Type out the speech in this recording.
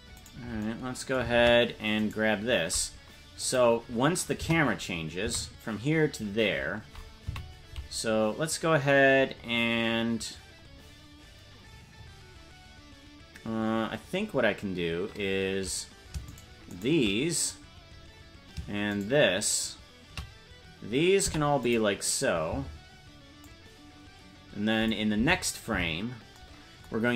Alright, let's go ahead and grab this. So, once the camera changes from here to there, so let's go ahead and... I think what I can do is these and this. These can all be like so. And then in the next frame, we're going